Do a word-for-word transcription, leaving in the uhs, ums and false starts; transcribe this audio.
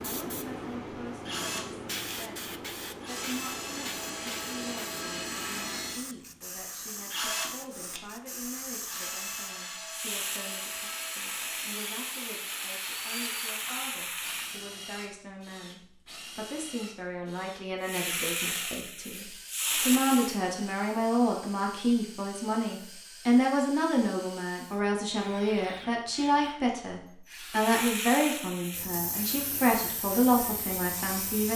But this seems very unlikely, and I never gave much faith to. Commanded her to marry my lord, the Marquis, for his money. And there was another nobleman, or else a chevalier, that she liked better, and that was very fond of her, and she fretted for the loss of him, I fancy,